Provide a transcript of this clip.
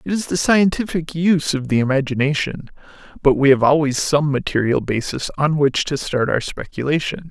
It is the scientific use of the imagination, but we have always some material basis on which to start our speculation.